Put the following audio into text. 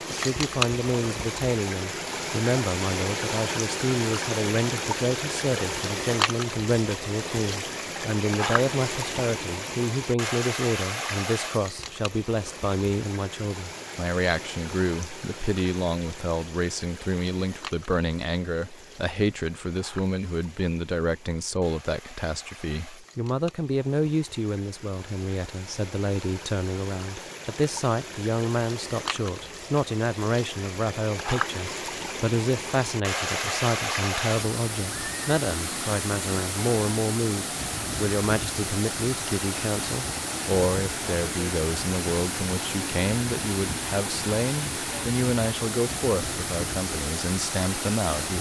Should you find the means of detaining them, remember, my lord, that I shall esteem you as having rendered the greatest service that a gentleman can render to a queen, and in the day of my prosperity, he who brings me this order and this cross shall be blessed by me and my children. My reaction grew. The pity long withheld racing through me linked with a burning anger, a hatred for this woman who had been the directing soul of that catastrophe. Your mother can be of no use to you in this world, Henrietta, said the lady, turning around. At this sight, the young man stopped short, not in admiration of Raphael's picture, but as if fascinated at the sight of some terrible object. Madam, cried Mazarin, more and more moved, will your majesty permit me to give you counsel? Or if there be those in the world from which you came that you would have slain, then you and I shall go forth with our companies and stamp them out,